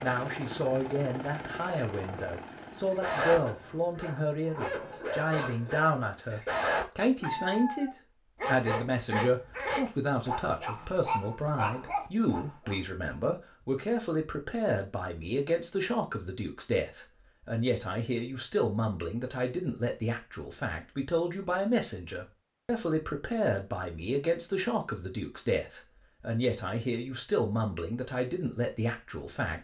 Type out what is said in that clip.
Now she saw again that higher window, saw that girl flaunting her earrings, jibing down at her. "Katie's fainted," added the messenger, not without a touch of personal pride. "You, please remember, were carefully prepared by me against the shock of the Duke's death, and yet I hear you still mumbling that I didn't let the actual fact be told you by a messenger. Carefully prepared by me against the shock of the Duke's death, and yet I hear you still mumbling that I didn't let the actual fact